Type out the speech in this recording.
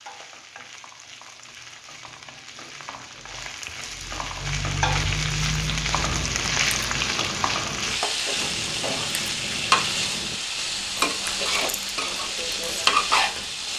(no speech)